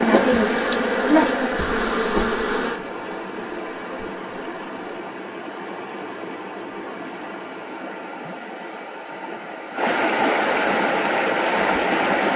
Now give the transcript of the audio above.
(no speech)